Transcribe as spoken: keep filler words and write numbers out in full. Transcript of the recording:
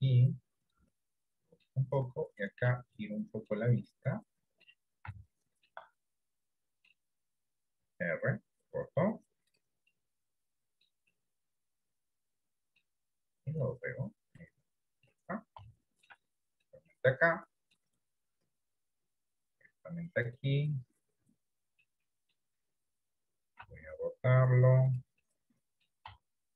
Y un poco, y acá giro un poco la vista. R, corto. Y lo pego. Acá. Exactamente aquí. Voy a botarlo.